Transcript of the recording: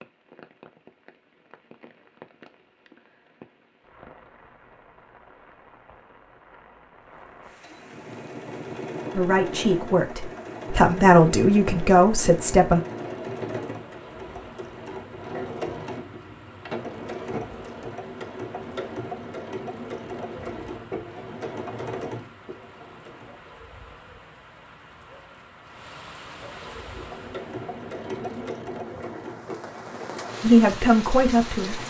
Her right cheek worked. "Come, that'll do. You can go," said Stepan. He had come quite up to her.